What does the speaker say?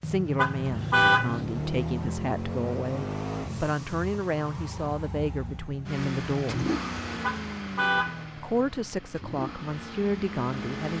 singular man," he responded, taking his hat to go away. But on turning around he saw the beggar between him and the door. 1/4 to 6 o'clock, Monsieur de Gondi, having